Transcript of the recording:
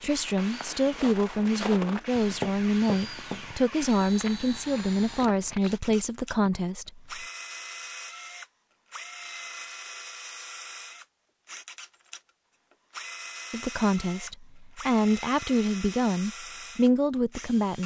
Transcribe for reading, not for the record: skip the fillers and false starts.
Tristram, still feeble from his wound, rose during the night, took his arms and concealed them in a forest near the place of the contest. And, after it had begun, mingled with the combatants.